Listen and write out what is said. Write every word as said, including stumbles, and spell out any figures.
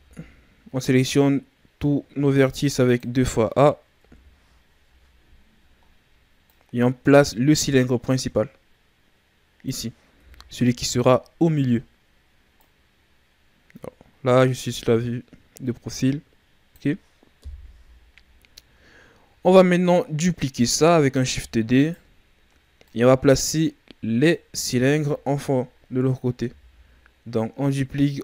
On sélectionne tous nos vertices avec deux fois A. Et on place le cylindre principal. Ici. Celui qui sera au milieu. Alors, là, je suis sur la vue de profil. Ok. On va maintenant dupliquer ça avec un Shift D. Et on va placer les cylindres en fond de l'autre côté. Donc on duplique,